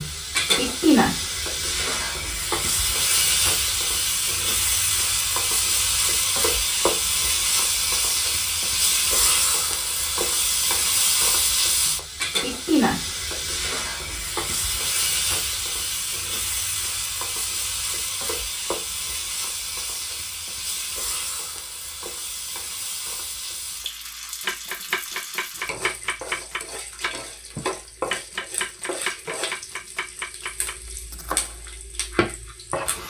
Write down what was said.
Cristina. Cristina.